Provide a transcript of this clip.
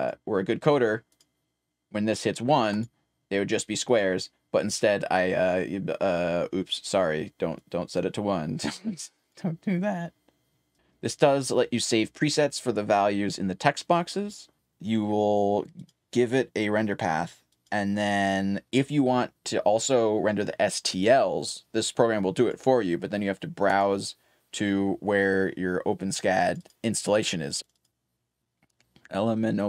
were a good coder, when this hits 1, they would just be squares. But instead, oops, sorry, don't set it to 1. Don't do that. This does let you save presets for the values in the text boxes. You will give it a render path, and then if you want to also render the STLs, this program will do it for you, but then you have to browse to where your OpenSCAD installation is. Elementor